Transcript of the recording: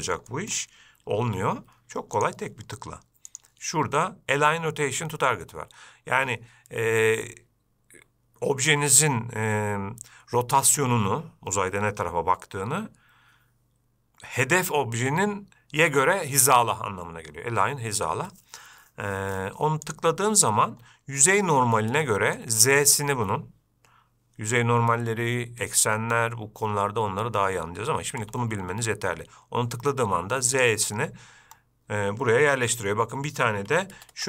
olacak bu iş. Olmuyor. Çok kolay tek bir tıkla. Şurada Align Rotation to Target var. Yani objenizin rotasyonunu, uzayda ne tarafa baktığını hedef objenin göre hizala anlamına geliyor. Align, hizala. Onu tıkladığım zaman yüzey normaline göre z'sini bunun, yüzey normalleri, eksenler, bu konularda onları daha iyi anlayacağız ama şimdilik bunu bilmeniz yeterli. Onu tıkladığım anda z'sini buraya yerleştiriyor. Bakın bir tane de şu